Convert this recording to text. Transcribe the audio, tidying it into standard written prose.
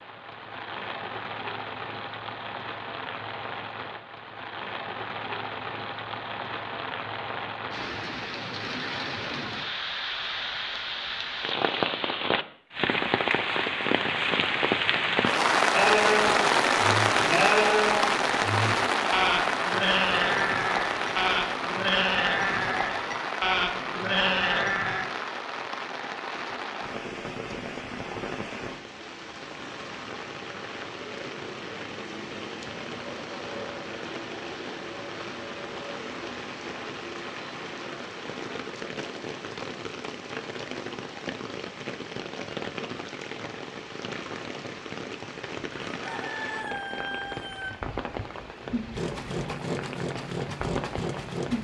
(no speech)